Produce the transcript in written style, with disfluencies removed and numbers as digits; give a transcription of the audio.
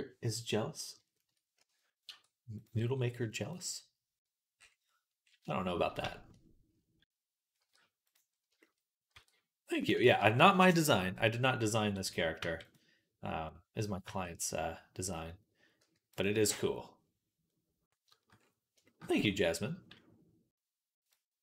is jealous. Noodle maker jealous? I don't know about that. Thank you. Yeah, not my design. I did not design this character. Is my client's design, but it is cool. Thank you, Jasmine.